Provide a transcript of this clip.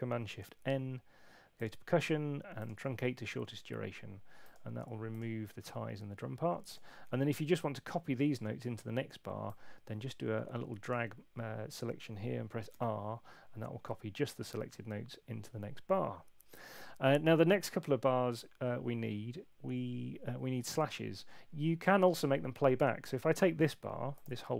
Command-Shift-N, go to percussion and truncate to shortest duration, and that will remove the ties and the drum parts. And then if you just want to copy these notes into the next bar, then just do a little drag selection here and press R, and that will copy just the selected notes into the next bar. Now the next couple of bars we need slashes. You can also make them play back. So if I take this bar, this whole